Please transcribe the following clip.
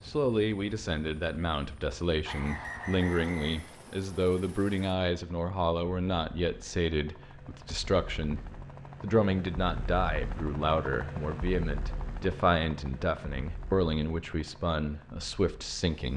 Slowly we descended that mount of desolation, lingeringly, as though the brooding eyes of Norhala were not yet sated with destruction. The drumming did not die, it grew louder, more vehement, defiant and deafening, whirling in which we spun, a swift sinking.